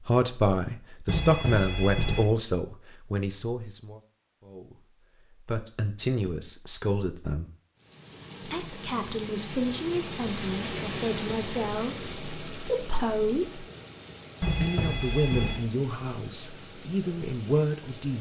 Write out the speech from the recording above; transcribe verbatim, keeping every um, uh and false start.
Hard by, the stockman wept also when he saw his mortal foe, but Antinous scolded them. As the captain was finishing his sentence, I said to myself, suppose any of the women in your house, either in word or deed,